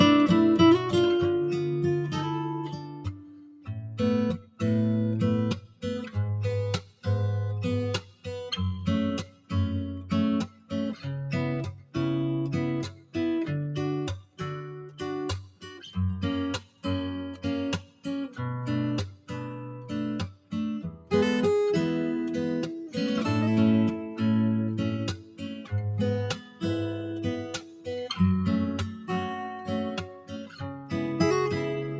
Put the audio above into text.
(no speech)